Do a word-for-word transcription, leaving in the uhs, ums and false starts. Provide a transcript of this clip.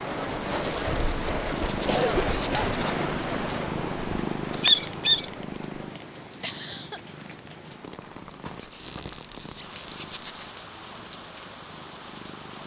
(no speech)